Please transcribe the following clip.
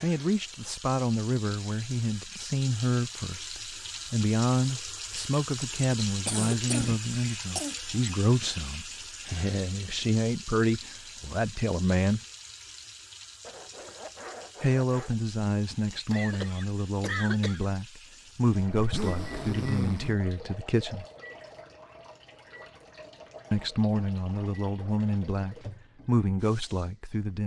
They had reached the spot on the river where he had seen her first, and beyond, the smoke of the cabin was rising above the undergrowth. She's growed some. And if she ain't pretty, well, I'd tell her, man. Hale opened his eyes next morning on the little old woman in black, moving ghost-like through the dim interior to the kitchen. Next morning on the little old woman in black, moving ghost-like through the dim